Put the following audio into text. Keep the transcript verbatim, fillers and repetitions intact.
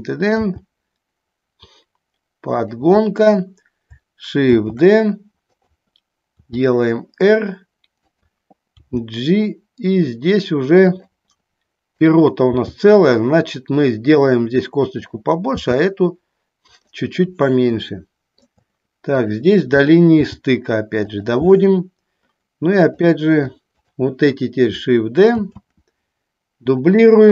N, подгонка, Shift D, делаем R, G, и здесь уже перо-то у нас целое, значит мы сделаем здесь косточку побольше, а эту чуть-чуть поменьше. Так, здесь до линии стыка опять же доводим. Ну и опять же вот эти теперь Shift D, дублируем.